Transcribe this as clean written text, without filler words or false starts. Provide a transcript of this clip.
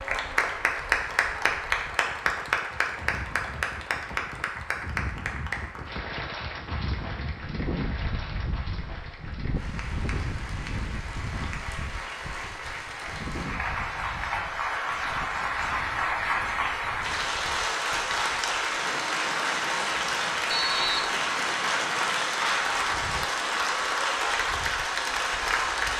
(no speech)